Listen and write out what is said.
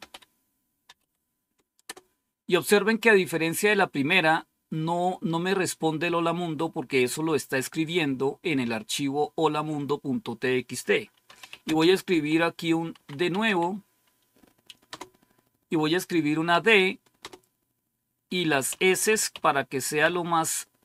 Y observen que a diferencia de la primera, no me responde el hola mundo porque eso lo está escribiendo en el archivo holamundo.txt. Y voy a escribir aquí un de nuevo. Y voy a escribir una D y las S para que sea lo más